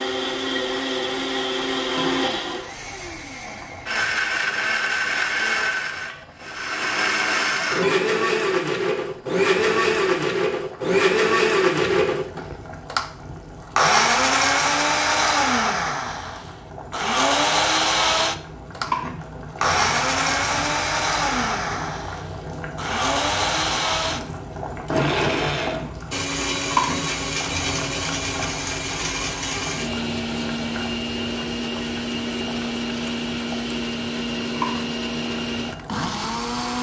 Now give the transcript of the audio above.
(no speech)